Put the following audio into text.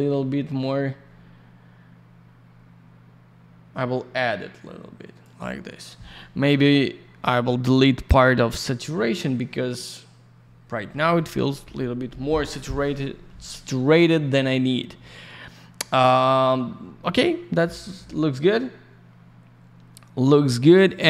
little bit more. I will add it a little bit like this. Maybe I will delete part of saturation because right now it feels a little bit more saturated than I need. Okay, that looks good. Looks good.